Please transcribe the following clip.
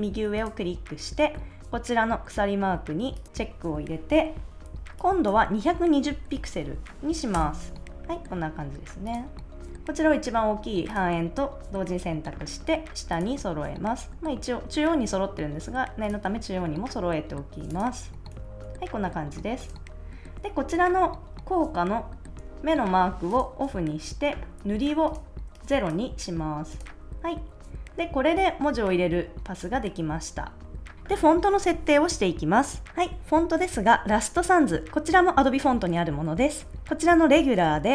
右上をクリックしてこちらの鎖マークにチェックを入れて、今度は220ピクセルにします。はい、こんな感じですね。こちらを一番大きい半円と同時に選択して下に揃えます。一応中央に揃ってるんですが、念のため中央にも揃えておきます。はい、こんな感じです。で、こちらの効果の目のマークをオフにして塗りを0にします。はい。で、これで文字を入れるパスができました。で、フォントの設定をしていきます。はい、フォントですが、ラストサンズ、こちらも Adobe フォントにあるものです。こちらのレギュラーで